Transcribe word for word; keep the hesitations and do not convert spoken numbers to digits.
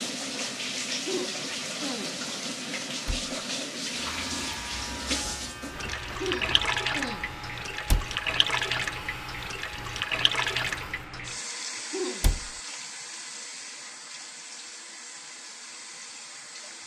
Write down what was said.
(no speech)